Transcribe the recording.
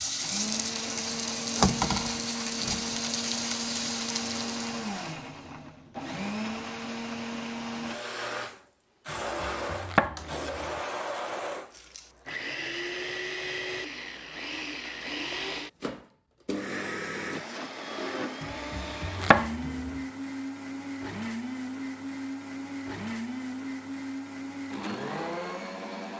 (no speech)